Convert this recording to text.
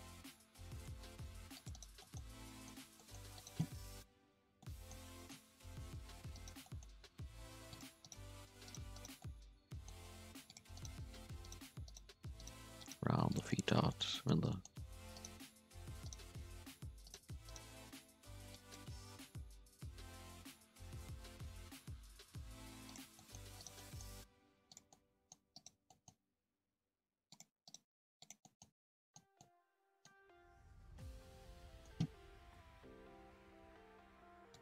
Around the V dot in the